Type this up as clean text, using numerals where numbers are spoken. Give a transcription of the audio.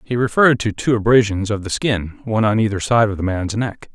He referred to 2 abrasions of the skin, one on either side of the man's neck.